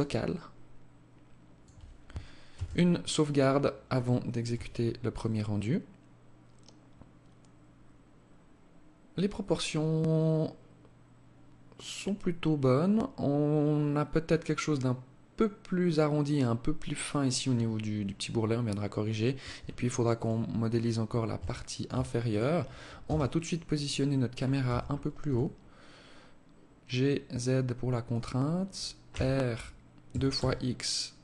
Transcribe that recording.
locale. Une sauvegarde avant d'exécuter le premier rendu. Les proportions sont plutôt bonnes. On a peut-être quelque chose d'un peu plus arrondi et un peu plus fin ici au niveau du petit bourrelet, on viendra corriger. Et puis il faudra qu'on modélise encore la partie inférieure. On va tout de suite positionner notre caméra un peu plus haut. G, Z pour la contrainte, R, 2 fois X